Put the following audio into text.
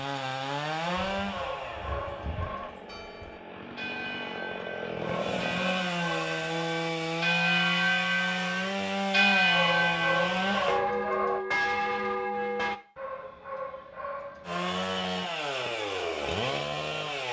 (no speech)